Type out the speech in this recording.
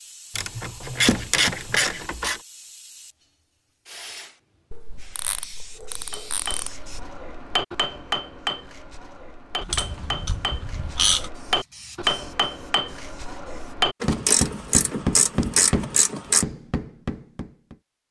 (no speech)